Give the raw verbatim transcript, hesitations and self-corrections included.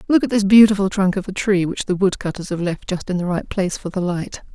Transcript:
Look at this beautiful trunk of a tree which the woodcutters have left just in the right place for the light.